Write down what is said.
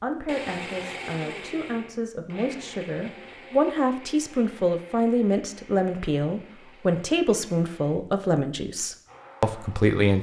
Unpared apples, 2 ounces of moist sugar, 1/2 teaspoonful of finely minced lemon peel, 1 tablespoonful of lemon juice. Completely